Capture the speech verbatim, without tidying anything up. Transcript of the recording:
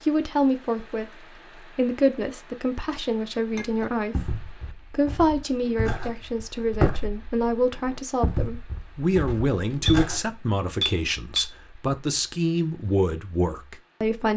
you would tell me forthwith, in the goodness, the compassion which I read in your eyes. Confide to me your objections to religion, and I will try to solve them. We are willing to accept modifications, but the scheme would work. I find